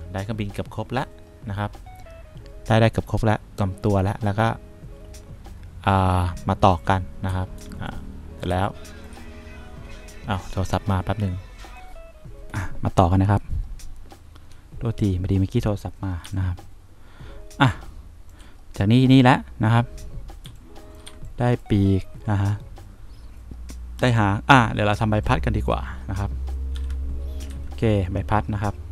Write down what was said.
ได้เครื่องบินเกือบครบแล้วนะครับได้เกือบครบแล้วกำตัวแล้วก็มาต่อกันนะครับเสร็จแล้วโทรศัพท์มาแป๊บหนึ่งมาต่อกันนะครับตัวทีพอดีเมื่อกี้โทรศัพท์มานะครับจากนี่แล้วนะครับได้ปีกนะฮะได้หางเดี๋ยวเราทำใบพัดกันดีกว่านะครับโอเคใบพัดนะครับ